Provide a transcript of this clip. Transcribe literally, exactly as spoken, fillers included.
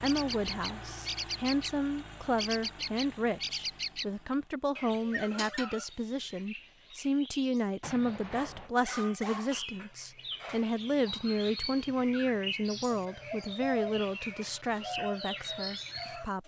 Emma Woodhouse, handsome, clever, and rich, with a comfortable home and happy disposition, seemed to unite some of the best blessings of existence, and had lived nearly twenty-one years in the world with very little to distress or vex her. Papa.